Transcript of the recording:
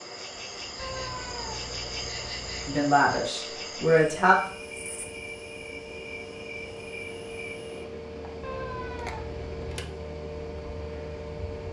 Then lavish. We're a tap.